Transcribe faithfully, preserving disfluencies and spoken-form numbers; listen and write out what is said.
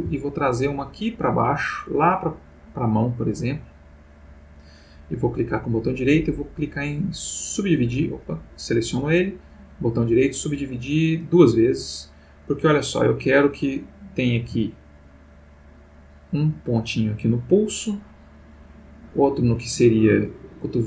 e vou trazer uma aqui para baixo, lá para a mão, por exemplo. E vou clicar com o botão direito, eu vou clicar em subdividir, opa, seleciono ele, botão direito, subdividir duas vezes, porque olha só, eu quero que tenha aqui um pontinho aqui no pulso, outro no que seria cotovelo